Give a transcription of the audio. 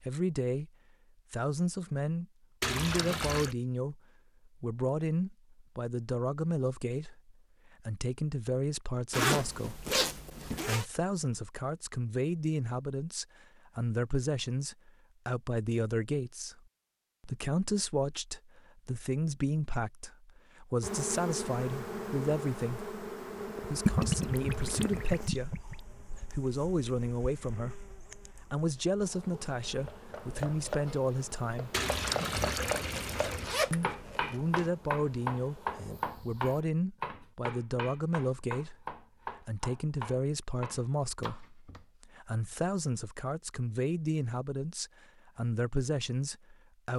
Every day, thousands of men wounded at Borodino were brought in by the Dorogomilov Gate and taken to various parts of Moscow, and thousands of carts conveyed the inhabitants and their possessions out by the other gates. The Countess watched the things being packed, was dissatisfied with everything, was constantly in pursuit of Petya, who was always running away from her, and was jealous of Natasha, with whom he spent all his time. Wounded at Borodino were brought in by the Dorogomilov Gate and taken to various parts of Moscow, and thousands of carts conveyed the inhabitants and their possessions out